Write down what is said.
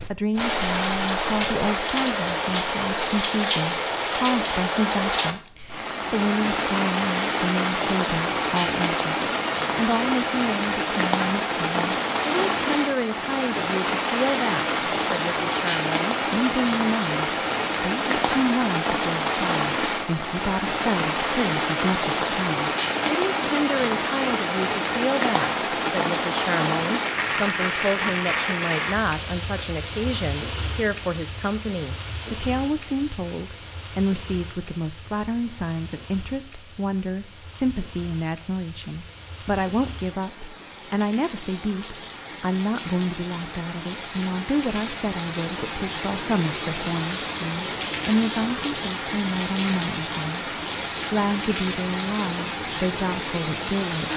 A dreamy sound called the old farmhouse in its loud confusion, caused by whose absence? The women crying out, the men sober, all anxious, and all making ready to come when it came. "It is tender and kind of you to feel that," said Mrs. Charming. "One thing I mind: don't get too nigh the great fire, and keep out of sight of the things as much as you can." "It is tender and kind of you to feel that," said Mrs. Charming. Something told him that she might not, on such an occasion, care for his company. The tale was soon told, and received with the most flattering signs of interest, wonder, sympathy, and admiration. "But I won't give up, and I never say beat. I'm not going to be laughed out of it, and I'll do what I said I would if it takes all summer for us one," and resigned himself to a night on the mountain side, glad to be there awhile, though doubtful that daylight